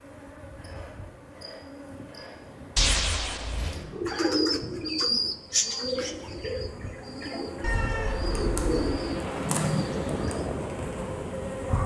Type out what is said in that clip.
(no speech)